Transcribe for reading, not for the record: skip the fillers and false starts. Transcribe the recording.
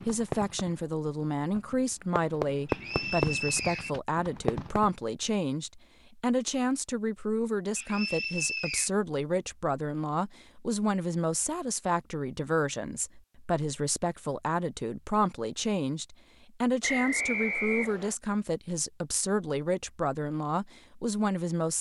His affection for the little man increased mightily, but his respectful attitude promptly changed, and a chance to reprove or discomfit his absurdly rich brother-in-law was one of his most satisfactory diversions. But his respectful attitude promptly changed, and a chance to reprove or discomfit his absurdly rich brother-in-law was one of his most